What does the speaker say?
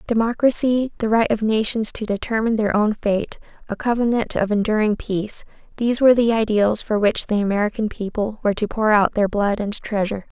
democracy, the right of nations to determine their own fate, a covenant of enduring peace. These were the ideals for which the American people were to pour out their blood and treasure.